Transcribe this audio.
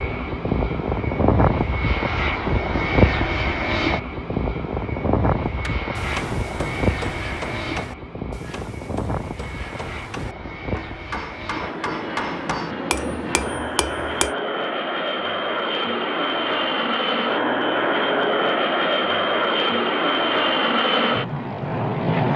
(no speech)